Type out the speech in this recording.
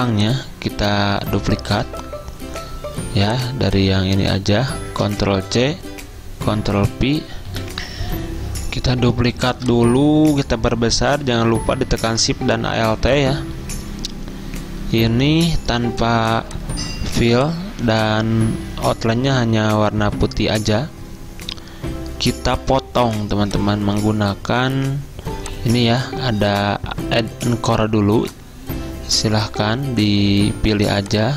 belakangnya kita duplikat ya, dari yang ini aja, Ctrl C, Ctrl P, kita duplikat dulu, kita perbesar, jangan lupa ditekan Shift dan Alt ya. Ini tanpa fill dan outline-nya hanya warna putih aja. Kita potong teman-teman menggunakan ini ya, ada add encore dulu, silahkan dipilih aja.